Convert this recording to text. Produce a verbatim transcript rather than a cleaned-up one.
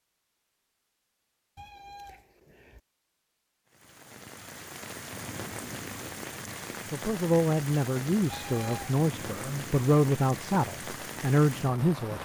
So Percival had never used stirrup nor spur, but rode without saddle, and urged on his horse